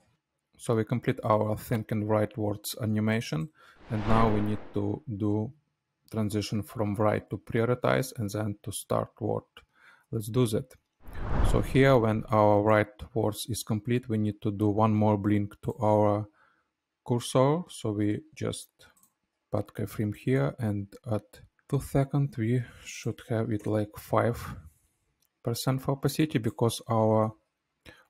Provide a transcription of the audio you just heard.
So we complete our think and write words animation, and now we need to do transition from write to prioritize and then to start word. Let's do that. So here, when our write words is complete, we need to do one more blink to our cursor. So we just put keyframe here, and at 2 seconds we should have it like 5% for opacity, because our